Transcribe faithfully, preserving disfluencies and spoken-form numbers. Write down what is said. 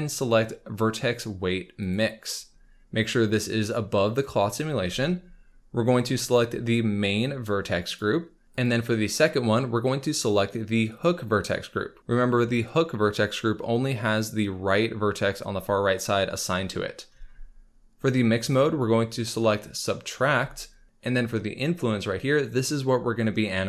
and select vertex weight mix. Make sure this is above the cloth simulation. We're going to select the main vertex group. And then for the second one, we're going to select the hook vertex group. Remember, the hook vertex group only has the right vertex on the far right side assigned to it. For the mix mode, we're going to select subtract. And then for the influence right here, this is what we're going to be analyzing.